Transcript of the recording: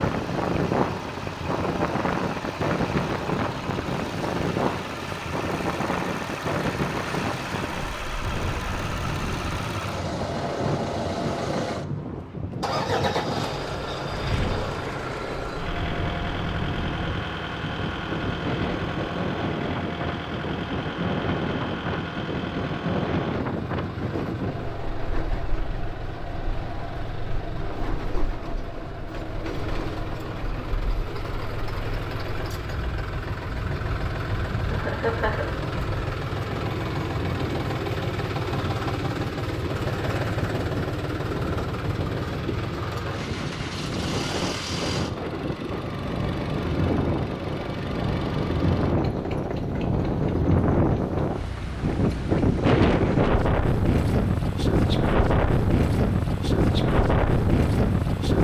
(no speech)